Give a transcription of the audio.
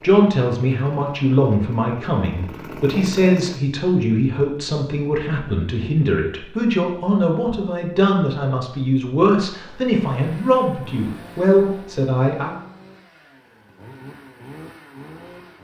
John tells me how much you long for my coming, but he says he told you he hoped something would happen to hinder it. Good your honour, what have I done that I must be used worse than if I had robbed you? Well, said I